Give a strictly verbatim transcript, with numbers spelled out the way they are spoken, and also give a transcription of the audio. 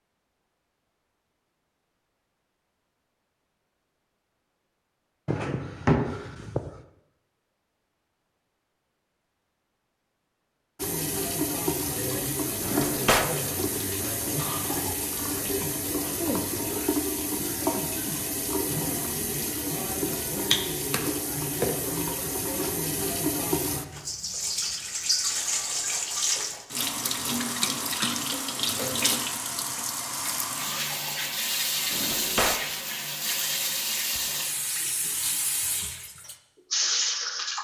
(no speech)